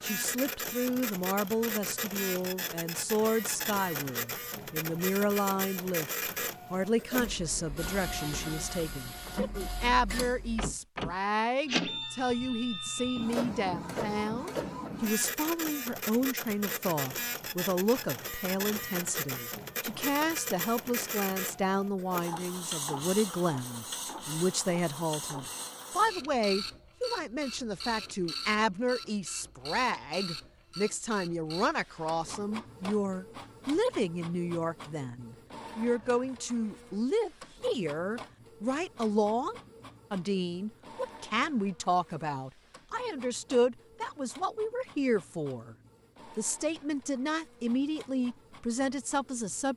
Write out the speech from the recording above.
She slipped through the marble vestibule and soared skyward in the mirror-lined lift, hardly conscious of the direction she was taking. Didn't Abner E. Spragg tell you he'd seen me downtown? He was following her own train of thought with a look of pale intensity. She cast a helpless glance down the windings of the wooded glen in which they had halted. By the way, you might mention the fact to Abner E. Spragg next time you run across him. You're living in New York, then? You're going to live here right along? Adine, what can we talk about? I understood that was what we were here for. The statement did not immediately present itself as a subject